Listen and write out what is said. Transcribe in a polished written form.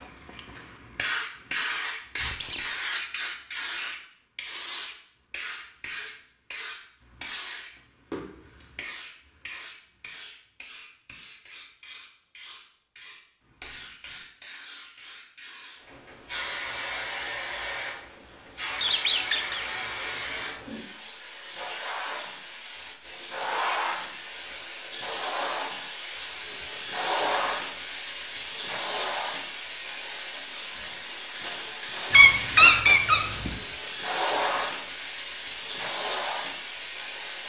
(no speech)